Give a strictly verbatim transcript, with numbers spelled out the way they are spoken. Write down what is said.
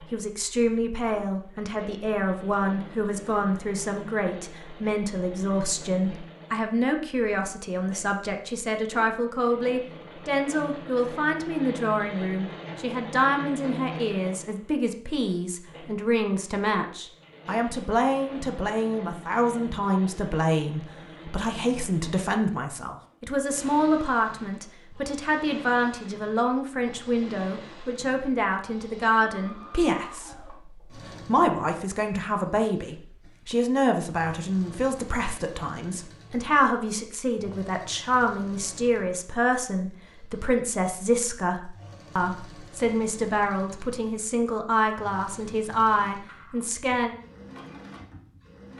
He was extremely pale and had the air of one who has gone through some great mental exhaustion. "I have no curiosity on the subject," she said a trifle coldly. "Denzil, you will find me in the drawing-room." She had diamonds in her ears as big as peas and rings to match. "I am to blame, to blame, a thousand times to blame, but I hastened to defend myself." It was a small apartment, but it had the advantage of a long French window which opened out into the garden. P S My wife is going to have a baby. She is nervous about it and feels depressed at times. "And how have you succeeded with that charming, mysterious person, the Princess Ziska?" "Ah," said Mister Barold, putting his single eyeglass into his eye and scan.